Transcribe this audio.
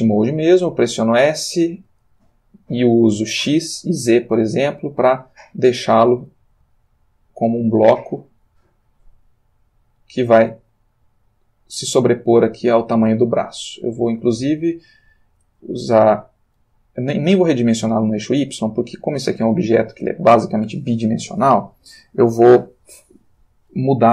mode mesmo, eu pressiono S e uso X e Z, por exemplo, para deixá-lo como um bloco que vai se sobrepor aqui ao tamanho do braço. Eu vou, inclusive, usar... Eu nem vou redimensioná-lo no eixo Y, porque como isso aqui é um objeto que é basicamente bidimensional, eu vou mudar